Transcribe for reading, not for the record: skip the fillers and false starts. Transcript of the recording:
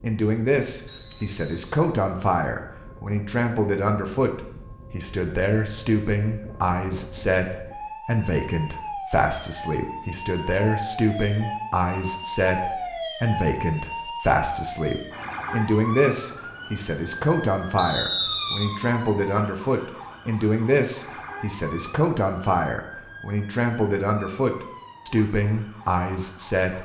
In doing this, he set his coat on fire. When he trampled it underfoot, he stood there, stooping, eyes set and vacant, fast asleep. He stood there, stooping, eyes set and vacant, fast asleep. In doing this, he set his coat on fire. When he trampled it underfoot, in doing this, he set his coat on fire. When he trampled it underfoot, stooping, eyes set